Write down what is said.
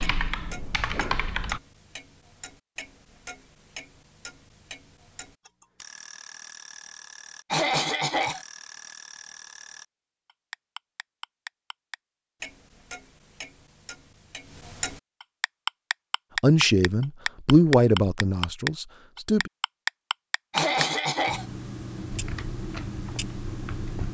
Unshaven, blue-white about the nostrils, stooping